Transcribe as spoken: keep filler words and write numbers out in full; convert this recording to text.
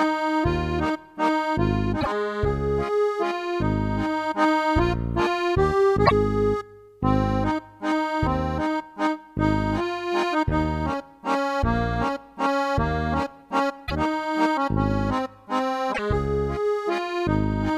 (no speech)